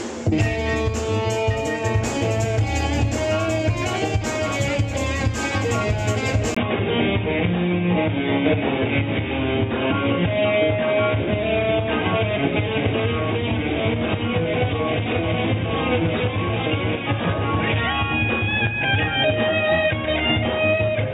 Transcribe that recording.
(no speech)